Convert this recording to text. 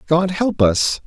God help us.